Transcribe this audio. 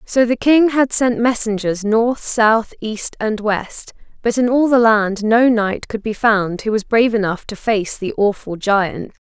So the king had sent messengers north, south, east, and west, but in all the land no knight could be found who was brave enough to face the awful giant.